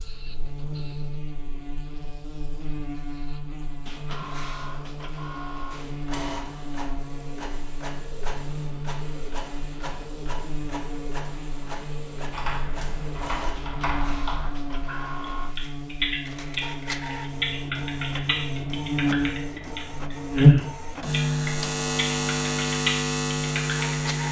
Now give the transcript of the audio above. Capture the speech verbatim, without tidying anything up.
Mm.